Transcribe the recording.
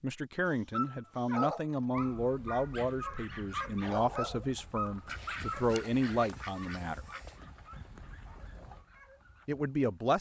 Mr. Carrington had found nothing among Lord Loudwater's papers in the office of his firm to throw any light on the matter. It would be a blessed